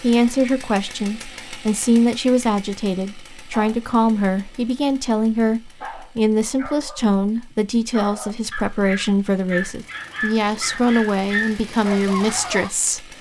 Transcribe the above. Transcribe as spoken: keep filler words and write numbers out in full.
He answered her question, and seeing that she was agitated, trying to calm her, he began telling her, in the simplest tone, the details of his preparation for the races. "Yes, run away and become your mistress,"